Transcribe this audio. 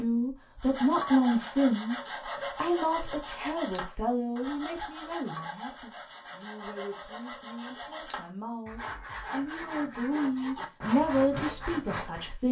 but not long since, I loved a terrible fellow who made me very unhappy. He really pleased me and touched my mouth, and we were agreed never to speak of such things.